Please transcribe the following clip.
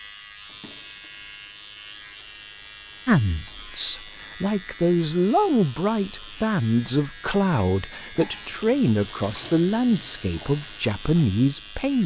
Ants, like those long bright bands of cloud that train across the landscape of Japanese paintings.